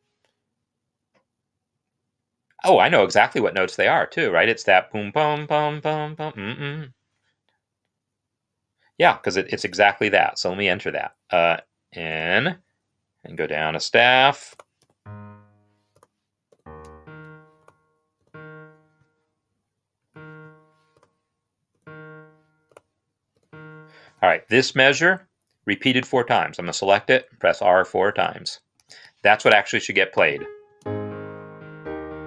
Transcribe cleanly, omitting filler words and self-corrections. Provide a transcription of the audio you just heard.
Oh, I know exactly what notes they are too, right? It's that boom, boom, boom, boom, boom, Yeah, because it's exactly that. So let me enter that. N, and go down a staff. All right, this measure repeated 4 times. I'm going to select it, press R 4 times. That's what actually should get played.